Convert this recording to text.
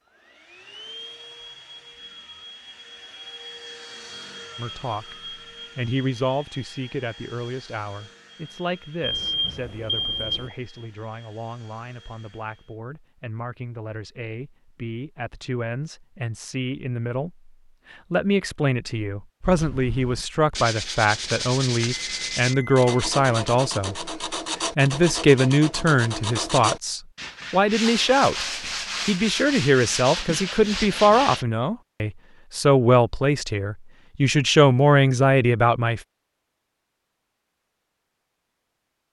Talk, and he resolved to seek it at the earliest hour. "It's like this," said the other professor, hastily drawing a long line upon the blackboard and marking the letters A, B at the two ends, and C in the middle. "Let me explain it to you." Presently he was struck by the fact that Owen Leaf and the girl were silent also, and this gave a new turn to his thoughts. Why didn't he shout? He'd be sure to hear himself, 'cause he couldn't be far off, you know. So well placed here. You should show more anxiety about my